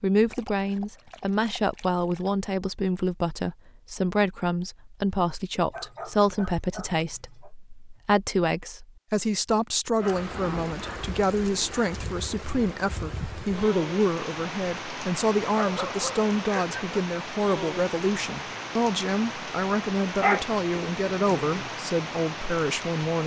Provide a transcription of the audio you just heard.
Remove the brains and mash up well with 1 tablespoonful of butter, some breadcrumbs and parsley chopped, salt and pepper to taste. Add 2 eggs. As he stopped struggling for a moment to gather his strength for a supreme effort, he heard a whir overhead and saw the arms of the stone gods begin their horrible revolution. "Well, Jim, I reckon I'd better tell you and get it over," said old Parrish one morning.